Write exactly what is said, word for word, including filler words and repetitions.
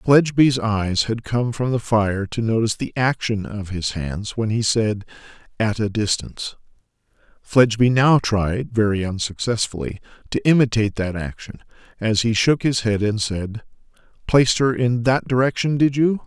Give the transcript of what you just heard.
Pledgeby's eyes had come from the fire to notice the action of his hands when he said, "at a distance." Fledgeby now tried, very unsuccessfully, to imitate that action, as he shook his head and said, "Placed her in that direction, did you?"